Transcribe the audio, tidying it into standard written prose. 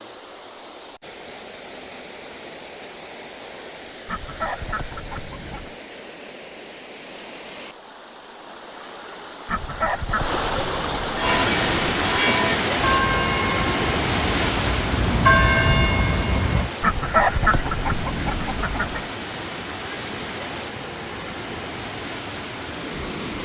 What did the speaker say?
(no speech)